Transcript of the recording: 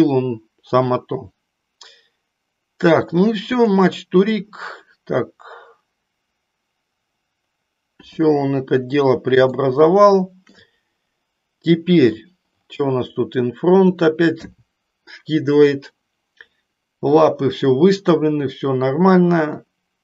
он сам о том. Так, ну и все, матч Турик. Так, все, он это дело преобразовал. Теперь, что у нас тут? Инфронт опять скидывает. Лапы все выставлены, все нормально.